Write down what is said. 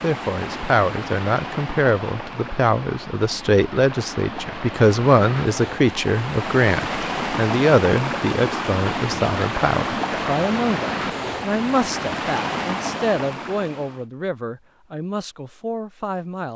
Therefore its powers are not comparable to the powers of the state legislature, because one is the creature of grant, and the other the exponent of sovereign power. Cry among them, and I must step back. Instead of going over the river, I must go 4 or 5 miles.